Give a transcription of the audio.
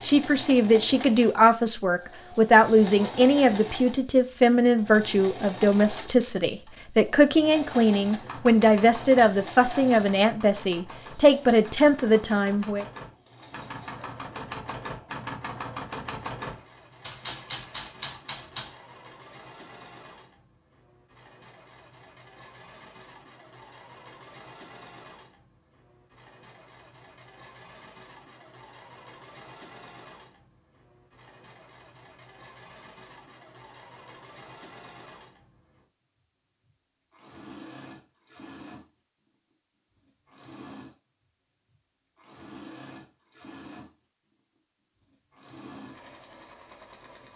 She perceived that she could do office work without losing any of the putative feminine virtue of domesticity, that cooking and cleaning, when divested of the fussing of an Aunt Bessie, take but 1/10 of the time